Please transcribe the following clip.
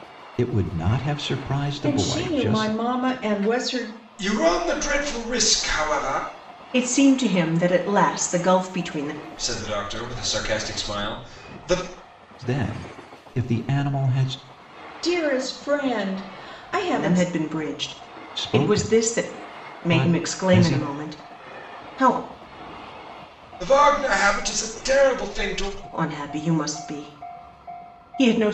It would not have surprised the boy. And she knew my mama and was her... You run the dreadful risk, however. It seemed to him that at last the gulf between them, said the doctor with a sarcastic smile. Then, if the animal had... Dearest friend, I haven't... had been bridged. Spoken. It was this that made him exclaim in a moment. How... The Wagner habit is a terrible thing to... Unhappy you must be. He had no